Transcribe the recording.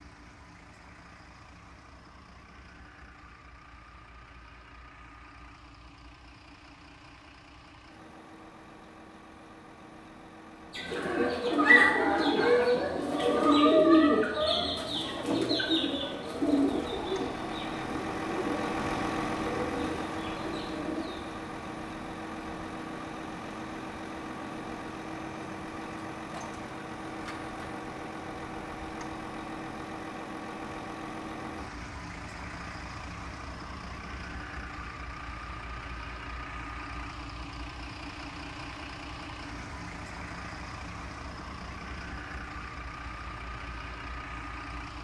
(no speech)